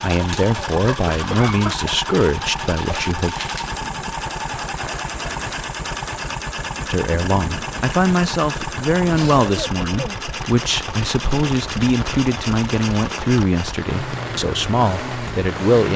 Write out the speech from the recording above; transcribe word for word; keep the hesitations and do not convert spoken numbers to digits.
I am therefore by no means discouraged by what you hope for ere long. I find myself very unwell this morning, which I suppose is to be imputed to my getting wet through yesterday, so small that it will